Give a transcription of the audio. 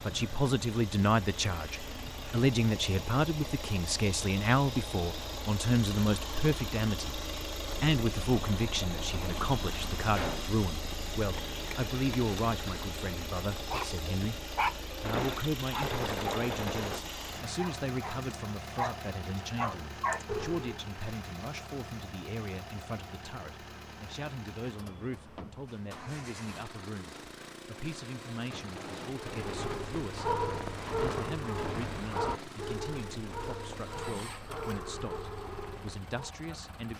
but she positively denied the charge, alleging that she had parted with the king scarcely an hour before on terms of the most perfect amity, and with the full conviction that she had accomplished the cardinal's ruin. "Well, I believe you're right, my good friend and brother," said Henry, "and I will curb my impulses of rage and jealousy as soon as they recovered from the fright that had enchained them." Shoreditch and Paddington rushed forth into the area in front of the turret, and shouting to those on the roof, told them that Herne was in the upper room, a piece of information which was altogether superfluous, as the hammering had recommenced and continued till the clock struck 12, when it stopped, was industrious and